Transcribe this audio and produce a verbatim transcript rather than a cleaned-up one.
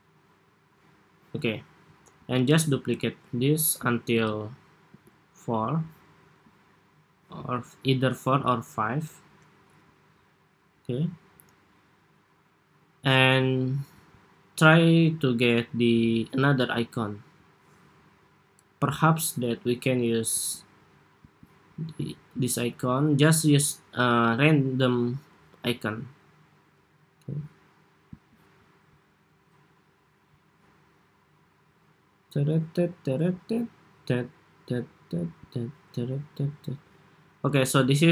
Okay, and just duplicate this until four, or either four or five. Okay, and try to get the another icon. Perhaps that we can use the, this icon. Just use a random icon. Okay. Okay, so this is